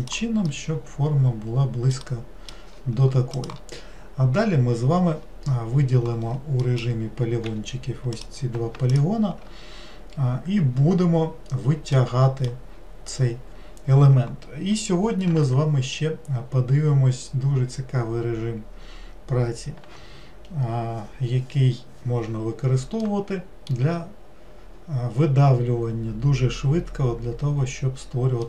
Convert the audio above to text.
чином, щоб форма була близька до такої. А далі ми з вами виділимо у режимі полігончиків ось ці два полігона і будемо витягати цей елемент. І сьогодні ми з вами ще подивимось дуже цікавий режим праці, який можна використовувати для видавлювання дуже швидко, для того, щоб створювати